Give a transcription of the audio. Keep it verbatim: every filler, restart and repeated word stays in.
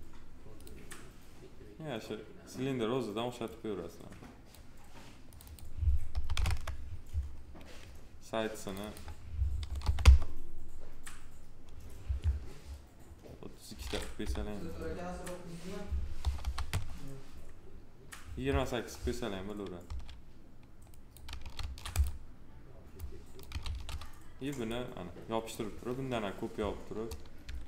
Ja, als je cilinder roze, dá um shot pure assim. Sites, né? otuz iki spesialayım. yigirma sakkiz spesialayım bo'laveradi. И buni ana yopishtirib turib, bundan ham ko'p yopib turib